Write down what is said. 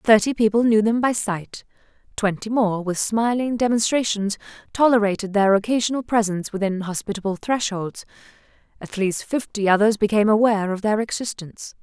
30 people knew them by sight. 20 more, with smiling demonstrations, tolerated their occasional presence within hospitable thresholds. At least 50 others became aware of their existence.